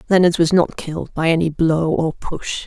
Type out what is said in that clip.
Leonard was not killed by any blow or push.